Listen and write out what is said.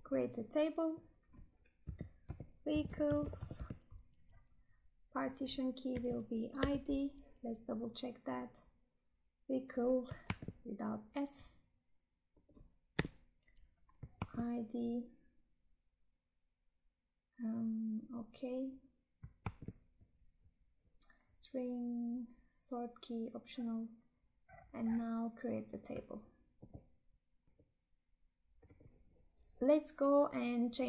create a table, vehicles, partition key will be ID. Let's double check that. Vehicle without S, ID. Okay. String, sort key optional, and now create the table. Let's go and change